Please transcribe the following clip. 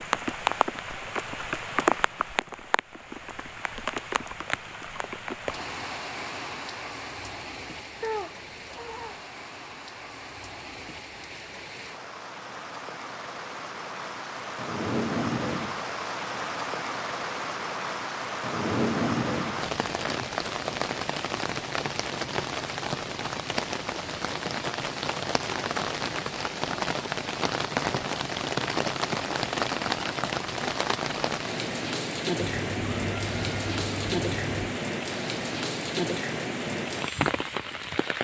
Aduh.